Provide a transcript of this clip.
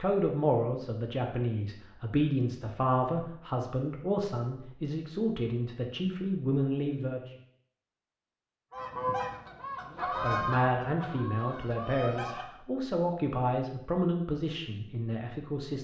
code of morals of the Japanese, obedience to father, husband, or son is exalted into the chiefly womanly virtue. Both male and female to their parents also occupies a prominent position in their ethical system.